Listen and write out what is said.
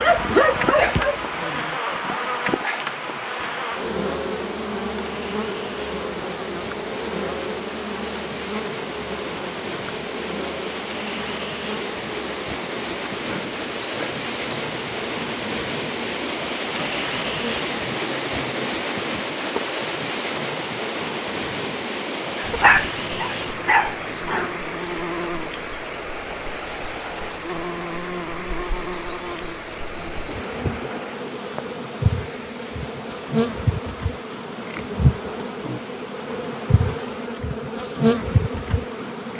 (no speech)